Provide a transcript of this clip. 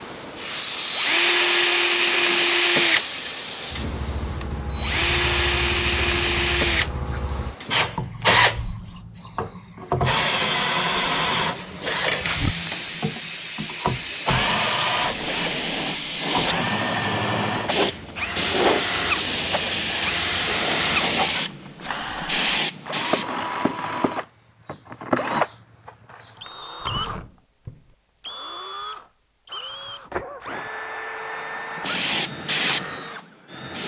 (no speech)